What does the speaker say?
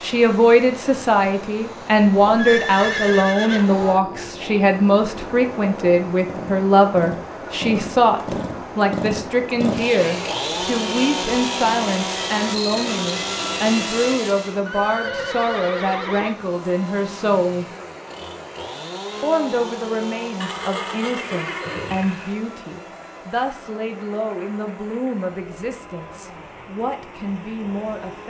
She avoided society and wandered out alone in the walks she had most frequented with her lover. She sought, like the stricken deer, to weep in silence and loneliness, and brood over the barbed sorrow that rankled in her soul, formed over the remains of innocence and beauty, thus laid low in the bloom of existence. What can be more effective?